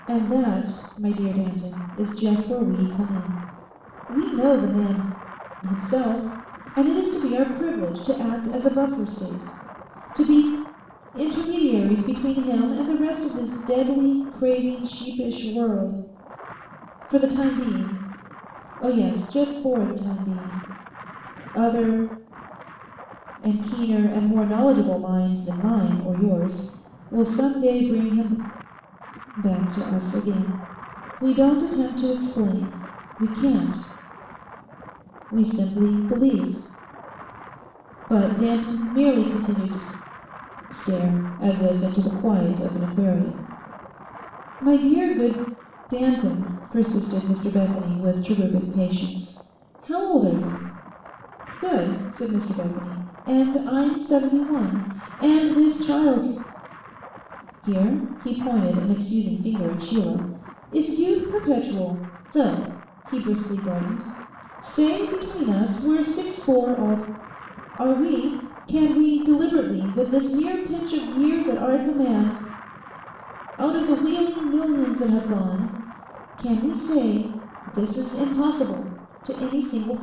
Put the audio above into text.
And that, my dear Danton, is just where we come in. We know the man himself, and it is to be our privilege to act as a buffer state, to be intermediaries between him and the rest of this deadly, craving, sheepish world. For the time being. Oh yes, just for the time being. Other and keener and more knowledgeable minds than mine or yours will someday bring him back to us again. We don't attempt to explain. We can't. We simply believe. But Danton merely continued to stare, as if into the quiet of an aquarium. My dear good Danton, persisted Mr. Bethany with cherubic patience. How old are you? Good, said Mr. Bethany. And I'm 71. And this child here, he pointed an accusing finger at Sheila, is youth perpetual. So, he briskly brightened, say between us we're 6'4", are we? Can we deliberately, with this mere pinch of years at our command, out of the wheeling millions that have gone, can we say this is impossible to any single